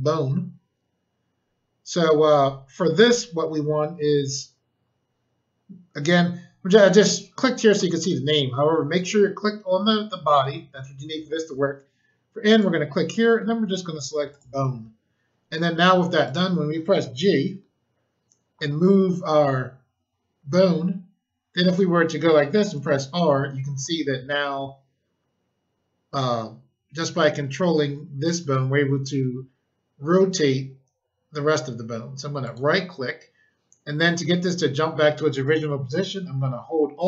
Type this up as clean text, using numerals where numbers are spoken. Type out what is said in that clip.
bone. So for this, what we want is, again, I just clicked here so you can see the name. However, make sure you're clicked on the body. That's what you need for this to work. For N, we're going to click here, and then we're just going to select bone. And then now with that done, when we press G and move our bone, then if we were to go like this and press R, you can see that now just by controlling this bone, we're able to rotate the rest of the bone. So I'm going to right click, and then to get this to jump back to its original position, I'm going to hold